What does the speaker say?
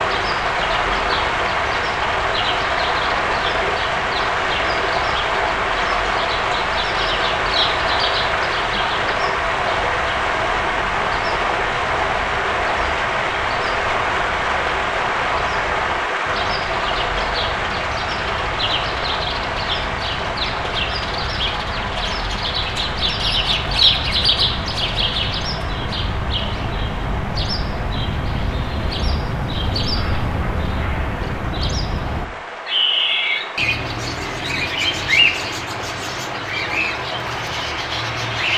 (no speech)